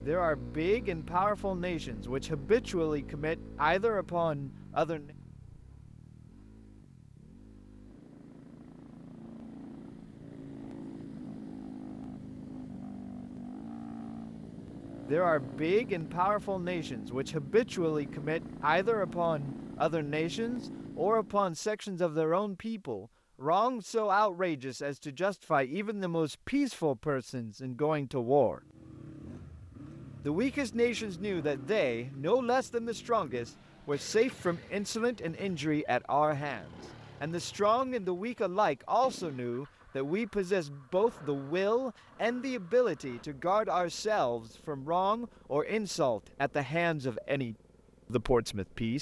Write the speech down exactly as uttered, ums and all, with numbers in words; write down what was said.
There are big and powerful nations which habitually commit either upon other nations There are big and powerful nations which habitually commit either upon other nations or upon sections of their own people wrongs so outrageous as to justify even the most peaceful persons in going to war. The weakest nations knew that they, no less than the strongest, were safe from insolence and injury at our hands, and the strong and the weak alike also knew that we possess both the will and the ability to guard ourselves from wrong or insult at the hands of any. The Portsmouth Peace